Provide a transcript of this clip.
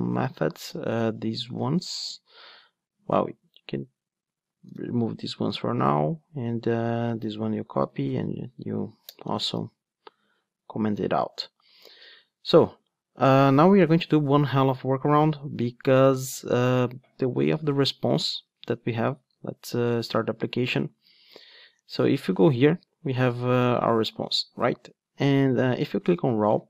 methods, these ones. Well, you can remove these ones for now, and this one you copy and you also comment it out. So now we are going to do one hell of a workaround, because the way of the response that we have, let's start the application. So if you go here, we have our response, right? And if you click on raw,